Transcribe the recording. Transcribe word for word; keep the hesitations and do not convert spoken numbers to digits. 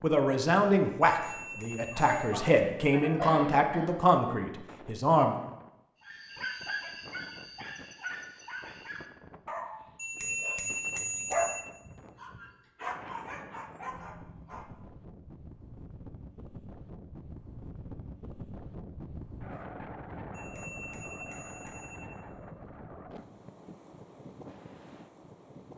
With a resounding whack, the attacker's head came in contact with the concrete. His arm